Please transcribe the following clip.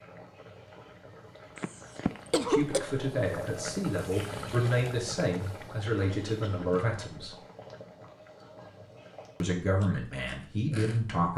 Cubic foot of air at sea level remain the same as related to the number of atoms. He was a government man. He didn't talk